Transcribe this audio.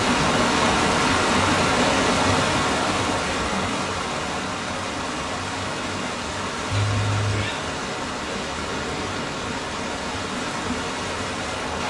(no speech)